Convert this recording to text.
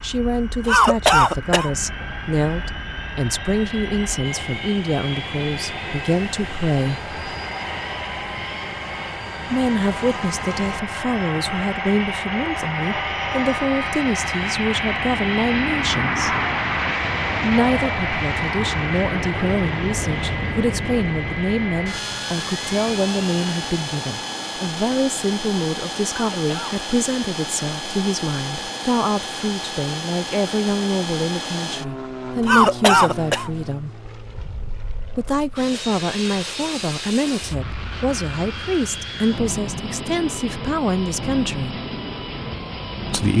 She ran to the statue of the goddess, knelt, and sprinkling incense from India on the coals, began to pray. Men have witnessed the death of pharaohs who had reigned a few months only, and the fall of dynasties which had governed 9 nations. Neither popular tradition nor antiquarian research could explain what the name meant or could tell when the name had been given. A very simple mode of discovery had presented itself to his mind. Thou art free today, like every young noble in the country, and make use of that freedom. But thy grandfather and my father, Amenhotep, was a high priest and possessed extensive power in this country. To the